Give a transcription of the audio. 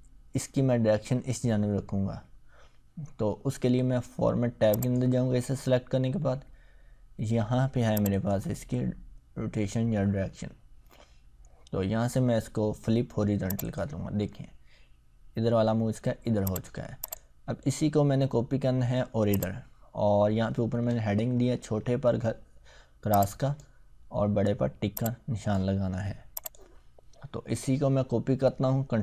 इसकी मैं डायरेक्शन इस जानब रखूँगा। तो उसके लिए मैं फॉर्मेट टैब के अंदर जाऊँगा। इसे सेलेक्ट करने के बाद यहाँ पे है मेरे पास इसकी रोटेशन या डायरेक्शन, तो यहाँ से मैं इसको फ्लिप हॉरिजॉन्टल कर लूँगा। देखें इधर वाला मूव इसका इधर हो चुका है। अब इसी को मैंने कॉपी करना है और इधर, और यहाँ पे ऊपर मैंने हेडिंग दिया छोटे पर क्रॉस का और बड़े पर टिक का निशान लगाना है। तो इसी को मैं कॉपी करता हूँ,